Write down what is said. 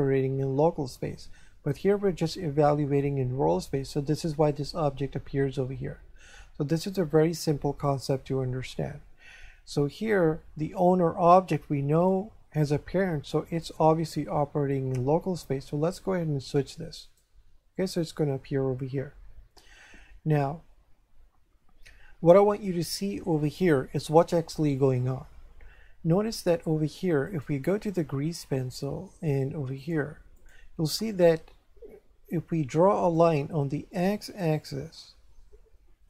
operating in local space. But here we're just evaluating in world space. So this is why this object appears over here. So this is a very simple concept to understand. So here, the owner object we know has a parent, so it's obviously operating in local space. So let's go ahead and switch this. Okay, so it's going to appear over here. Now, what I want you to see over here is what's actually going on. Notice that over here, if we go to the grease pencil and over here, you'll see that if we draw a line on the x-axis,